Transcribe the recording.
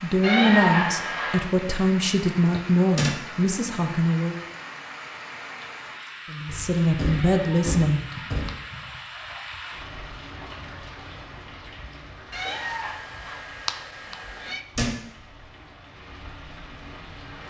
During the night, at what time she did not know, Mrs. Hockin awoke and was sitting up in bed listening.